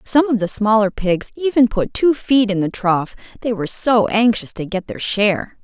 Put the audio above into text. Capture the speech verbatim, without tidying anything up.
Some of the smaller pigs even put two feet in the trough. They were so anxious to get their share.